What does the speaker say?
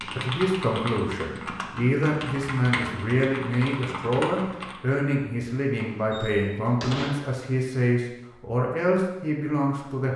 So to this conclusion, either this man is really made a stroller, earning his living by paying compliments as he says, or else he belongs to the